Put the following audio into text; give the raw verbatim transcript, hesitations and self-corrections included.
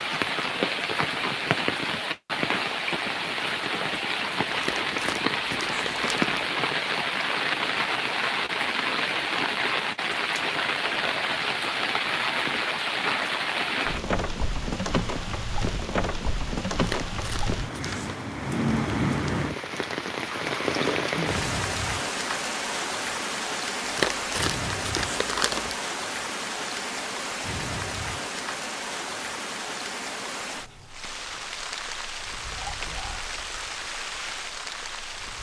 (no speech)